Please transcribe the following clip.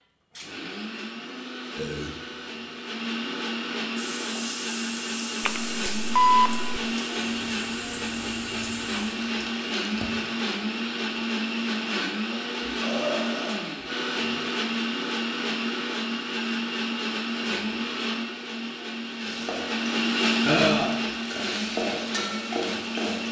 (no speech)